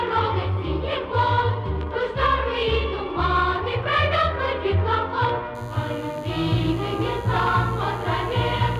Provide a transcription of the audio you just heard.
(no speech)